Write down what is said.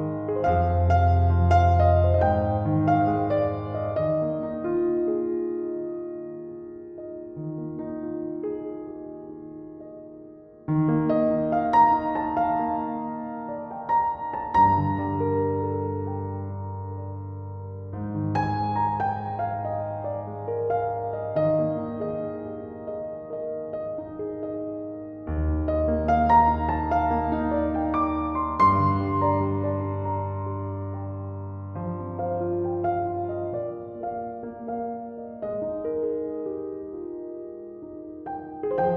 (no speech)